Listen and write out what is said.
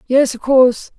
Yes, of course.